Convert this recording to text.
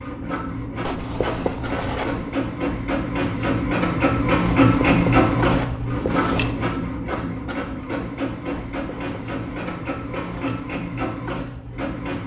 (no speech)